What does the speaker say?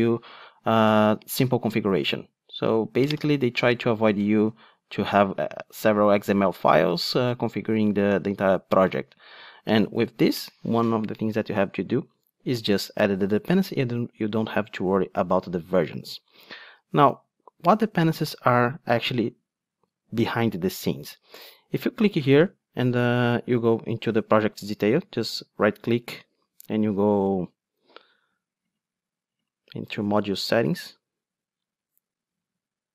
you simple configuration. So basically they try to avoid you to have several XML files configuring the entire project. And with this, one of the things that you have to do is just add the dependency, and you don't have to worry about the versions. Now, what dependencies are actually behind the scenes? If you click here and you go into the project detail, just right click and you go into module settings.